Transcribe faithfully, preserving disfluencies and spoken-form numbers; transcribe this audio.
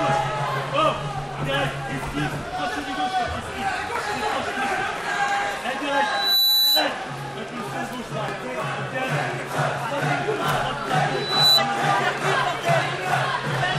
(no speech)